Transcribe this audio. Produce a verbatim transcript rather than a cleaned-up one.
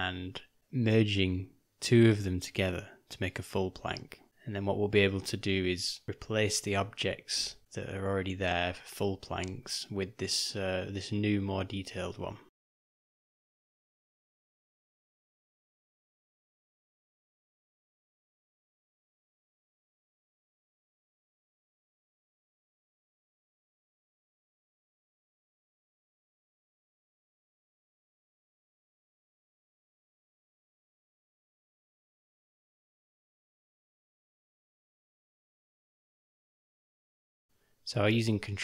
and merging two of them together to make a full plank. And then what we'll be able to do is replace the objects that are already there for full planks with this, uh, this new, more detailed one. So using Control